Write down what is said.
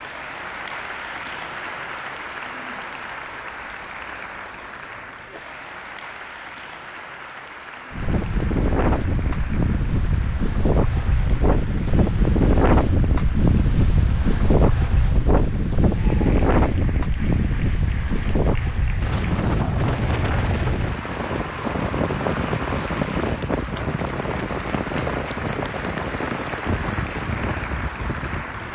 (no speech)